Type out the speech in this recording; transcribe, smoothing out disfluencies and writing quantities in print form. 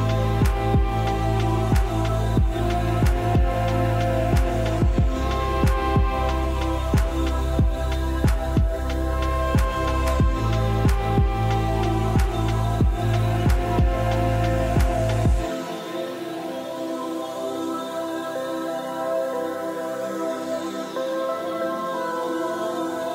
(no speech)